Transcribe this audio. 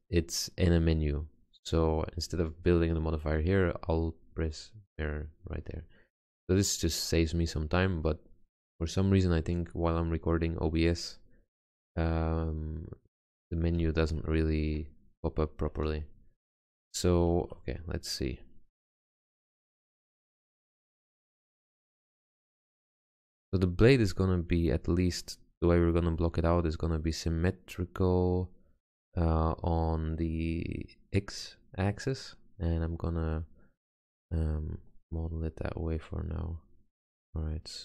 it's in a menu. So instead of building the modifier here, I'll press mirror right there. So this just saves me some time, but for some reason I think while I'm recording OBS, the menu doesn't really pop up properly. So okay, let's see. So the blade is gonna be, at least the way we're gonna block it out, is gonna be symmetrical on the x-axis, and I'm gonna model it that way for now. All right,